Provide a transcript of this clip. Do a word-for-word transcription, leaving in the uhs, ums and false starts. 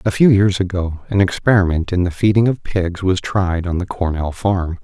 A few years ago, an experiment in the feeding of pigs was tried on the Cornell farm.